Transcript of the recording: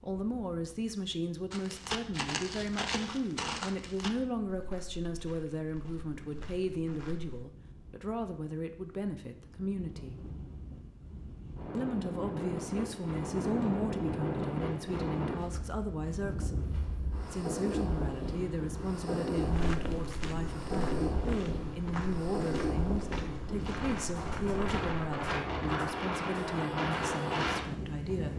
All the more as these machines would most certainly be very much improved, when it was no longer a question as to whether their improvement would pay the individual, but rather whether it would benefit the community. The element of obvious usefulness is all the more to be counted on in sweetening tasks otherwise irksome, since social morality, the responsibility of man towards the life of man, will, in the new order of things, take the place of theological morality and the responsibility of an abstract idea.